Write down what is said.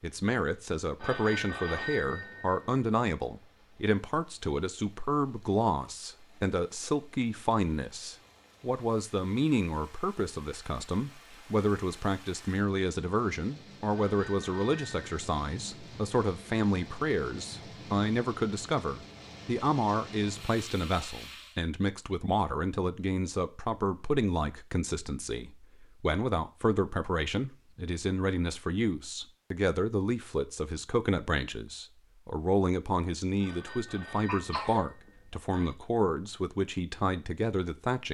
Its merits as a preparation for the hair are undeniable. It imparts to it a superb gloss and a silky fineness. What was the meaning or purpose of this custom, whether it was practiced merely as a diversion, or whether it was a religious exercise, a sort of family prayers, I never could discover. The amar is placed in a vessel and mixed with water until it gains a proper pudding-like consistency, when, without further preparation, it is in readiness for use. Together the leaflets of his coconut branches, or rolling upon his knee the twisted fibers of bark to form the cords with which he tied together the thatching